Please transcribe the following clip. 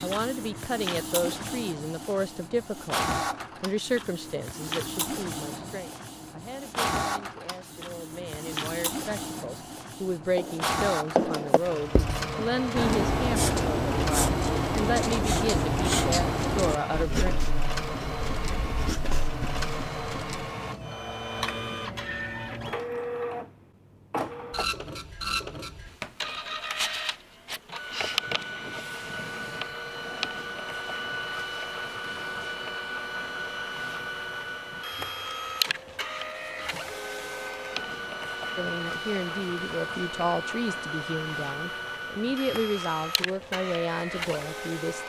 I wanted to be cutting at those trees in the forest of difficulty, under circumstances that should prove my strength. I had a good mind to ask an old man in wire spectacles, who was breaking stones upon the road, to lend me his hammer for a little while, and let me begin to beat that Dora out of drink. Here indeed were a few tall trees to be hewn down, immediately resolved to work my way on to Dora through this